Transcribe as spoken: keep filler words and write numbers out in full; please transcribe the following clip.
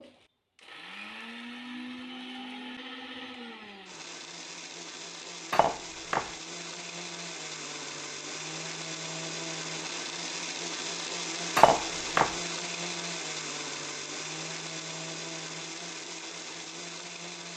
(no speech)